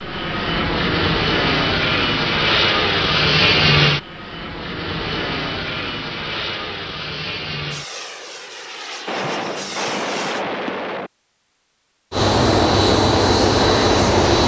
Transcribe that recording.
(no speech)